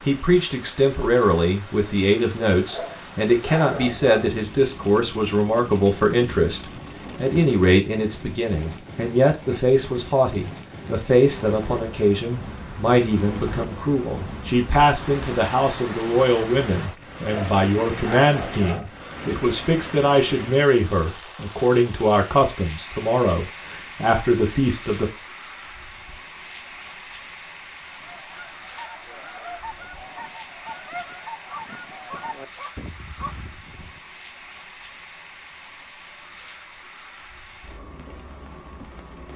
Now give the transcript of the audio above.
He preached extemporarily with the aid of notes, and it cannot be said that his discourse was remarkable for interest, at any rate in its beginning. And yet the face was haughty, a face that upon occasion might even become cruel. She passed into the house of the royal women, and by your command, King, it was fixed that I should marry her, according to our customs, tomorrow, after the feast of the...